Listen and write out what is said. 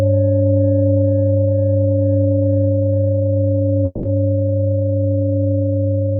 (no speech)